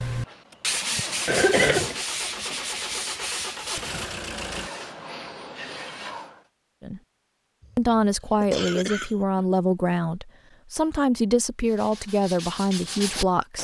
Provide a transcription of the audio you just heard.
Went on as quietly as if he were on level ground. Sometimes he disappeared altogether behind the huge blocks.